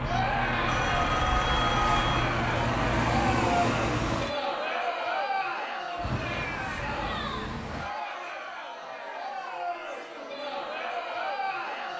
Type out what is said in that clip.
(no speech)